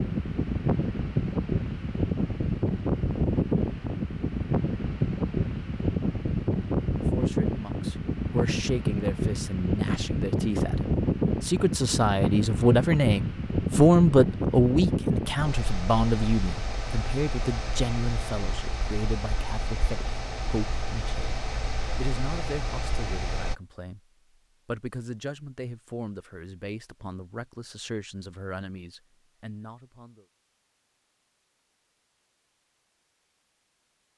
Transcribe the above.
Monks were shaking their fists and gnashing their teeth at him. Secret societies of whatever name formed but a weak and counterfeit bond of union compared with the genuine fellowship created by Catholic faith, hope, and charity. It is not of their hostility that I complain, but because the judgment they have formed of her is based upon the reckless assertions of her enemies, and not upon those